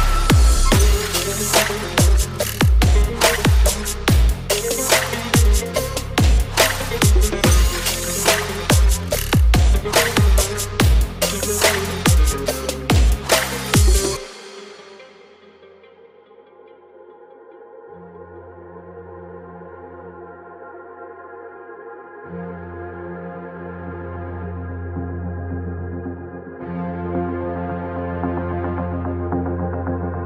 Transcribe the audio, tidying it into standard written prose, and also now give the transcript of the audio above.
(no speech)